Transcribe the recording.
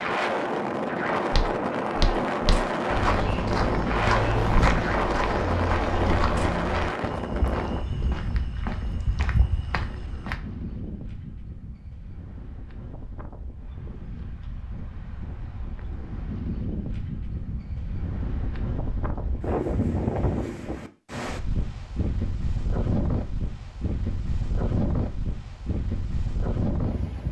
(no speech)